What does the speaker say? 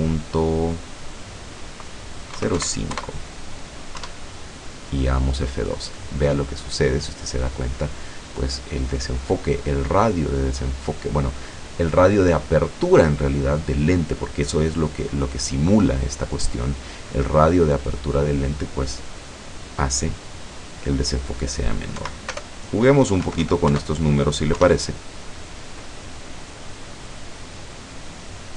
0.05 y damos F12. Vea lo que sucede. Si usted se da cuenta, pues el desenfoque, el radio de desenfoque, bueno, el radio de apertura en realidad del lente, porque eso es lo que simula esta cuestión. El radio de apertura del lente pues hace que el desenfoque sea menor. Juguemos un poquito con estos números si le parece.